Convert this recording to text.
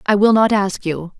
I will not ask you.